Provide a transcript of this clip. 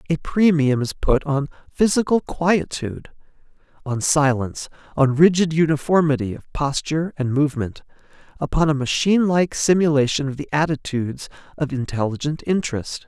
A premium is put on physical quietude, on silence, on rigid uniformity of posture and movement, upon a machine-like simulation of the attitudes of intelligent interest.